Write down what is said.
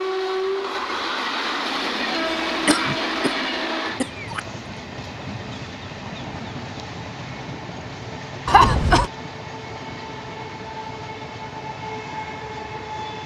(no speech)